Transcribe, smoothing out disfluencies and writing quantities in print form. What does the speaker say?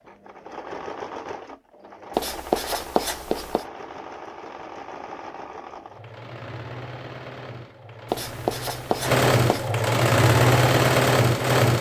(no speech)